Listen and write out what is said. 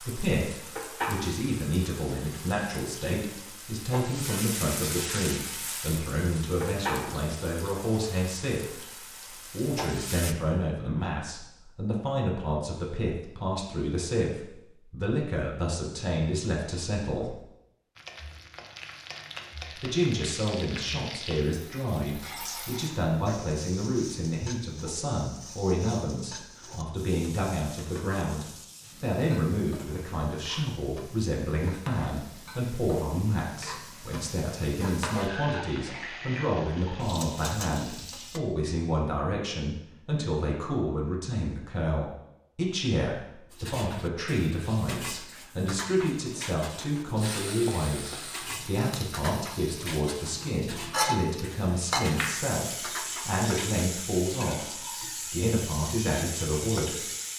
The pith, which is even eatable in its natural state, is taken from the trunk of the tree and thrown into a vessel placed over a horsehair sieve. Water is then thrown over the mass, and the finer parts of the pith pass through the sieve. The liquor thus obtained is left to settle. The ginger sold in the shops here is dried, which is done by placing the roots in the heat of the sun or in ovens after being dug out of the ground. They are then removed with a kind of shovel resembling a fan and poured on wax, whence they are taken in small quantities and rolled in the palm of the hand, always in one direction, until they cool and retain the curl. Each year, the bark of a tree divides and distributes itself two contrary ways. The outer part gives towards the skin till it becomes skin itself, and at length falls off. The inner part is added to the wood.